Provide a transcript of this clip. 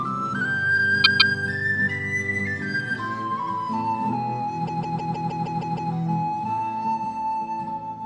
(no speech)